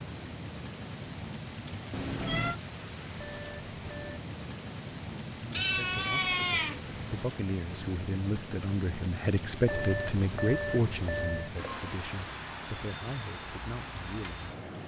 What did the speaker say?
The buccaneers who had enlisted under him had expected to make great fortunes in this expedition, but their high hopes had not been realized.